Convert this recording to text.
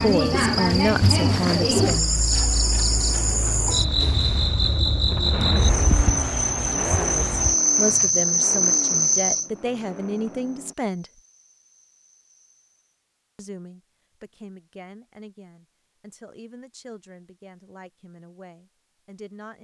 Boys are not so fond of spinning. Most of them are so much in debt that they haven't anything to spend. Presuming, but came again and again, until even the children began to like him in a way, and did not